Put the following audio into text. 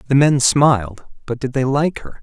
The men smiled, but did they like her?